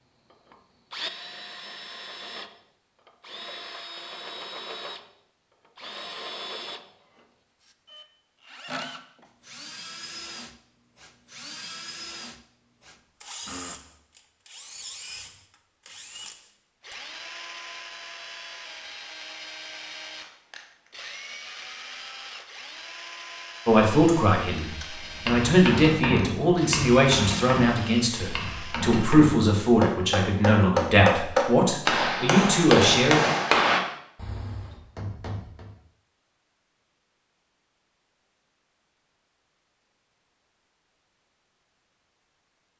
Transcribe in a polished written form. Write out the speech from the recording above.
Oh, I thought, cried Hetty, and I turned a deaf ear to all insinuations thrown out against her, till proof was afforded which I could no longer doubt. What? Are you two a share of...